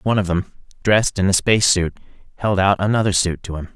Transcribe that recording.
One of them, dressed in a spacesuit, held out another suit to him.